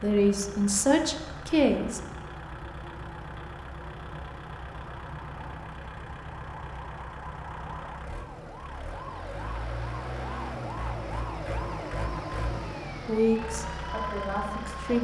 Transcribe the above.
That is, in such case, weeks of the last extreme